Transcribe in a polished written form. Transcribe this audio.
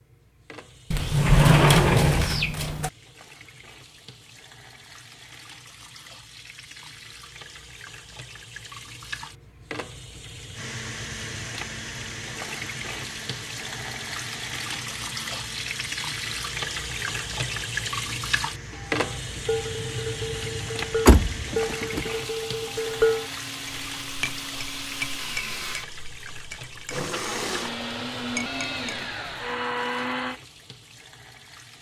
(no speech)